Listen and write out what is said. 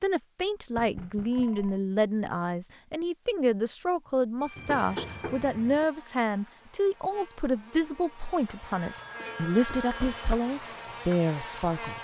Then a faint light gleamed in the leaden eyes, and he fingered the straw-coloured moustache with that nervous hand till he almost put a visible point upon it. He lifted up his pillow. There sparkled